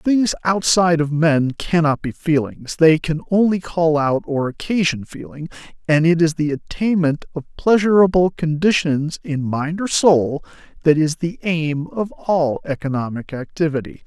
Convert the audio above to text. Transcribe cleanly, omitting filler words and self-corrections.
Things outside of men cannot be feelings. They can only call out or occasion feeling, and it is the attainment of pleasurable conditions in mind or soul that is the aim of all economic activity.